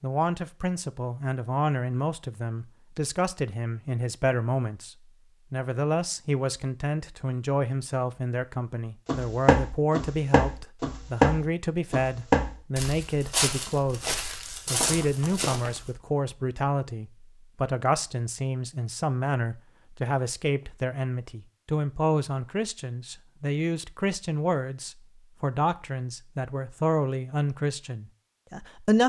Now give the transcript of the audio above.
The want of principle and of honor in most of them disgusted him in his better moments. Nevertheless, he was content to enjoy himself in their company. There were the poor to be helped, the hungry to be fed, the naked to be clothed. They treated newcomers with coarse brutality, but Augustine seems in some manner to have escaped their enmity. To impose on Christians, they used Christian words for doctrines that were thoroughly unchristian. Enough